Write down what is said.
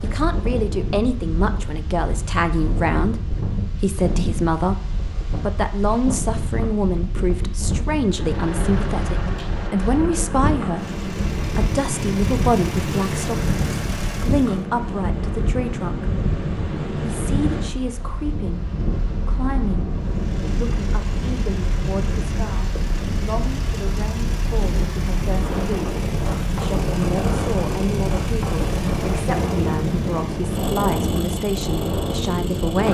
"You can't really do anything much when a girl is tagging you round," he said to his mother. But that long-suffering woman proved strangely unsympathetic, and when we spy her, a dusty little body with black stockings, clinging upright to the tree trunk, we see that she is creeping, climbing, looking up eagerly toward the sky, longing for the rain to fall into her thirsty boots. Shepherd never saw any other people except the man who brought his supplies from the station to shy little way.